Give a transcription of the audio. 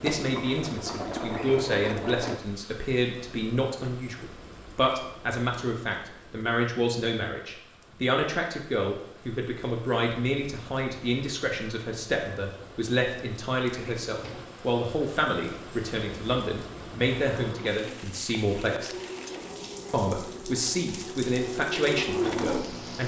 This made the intimacy between d'Orsay and the Blessingtons appear to be not unusual. But, as a matter of fact, the marriage was no marriage. The unattractive girl, who had become a bride merely to hide the indiscretions of her stepmother, was left entirely to herself, while the whole family, returning to London, made their home together in Seymour Place. Farmer was seized with an infatuation for the girl, and